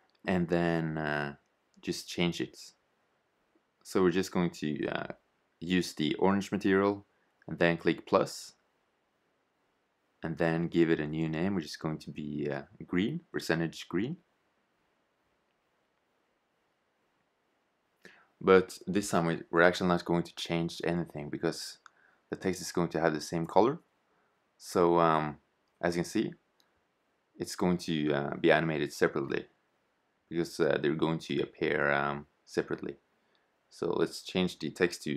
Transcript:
and then just change it. So we're just going to use the orange material and then click plus and then give it a new name, which is going to be green, percentage green. But this time we're actually not going to change anything because the text is going to have the same color. So as you can see, it's going to be animated separately because they're going to appear separately. So let's change the text to